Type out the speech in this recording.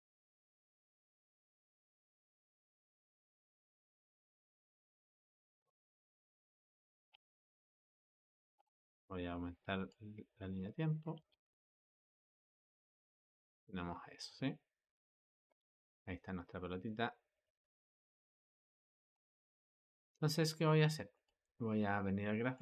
Voy a aumentar la línea de tiempo. Tenemos eso, ¿sí? Ahí está nuestra pelotita. Entonces, ¿qué voy a hacer? Voy a venir al gráfico.